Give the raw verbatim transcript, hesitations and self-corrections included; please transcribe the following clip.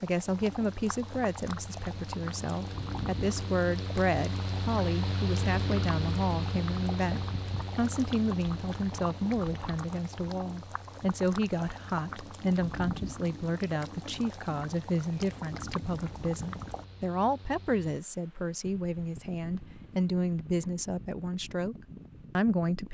"I guess I'll give him a piece of bread," said Missus Pepper to herself. At this word "bread" Polly, who was half way down the hall, came running back. Konstantin Levin felt himself mortally pinned against a wall, and so he got hot, and unconsciously blurted out the chief cause of his indifference to public business. "They're all Pepperses," said Percy, waving his hand and doing the business up at one stroke. "I'm going to